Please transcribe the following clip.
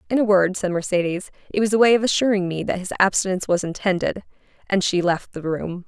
In a word, said Mercedes, it was a way of assuring me that his abstinence was intended, and she left the room.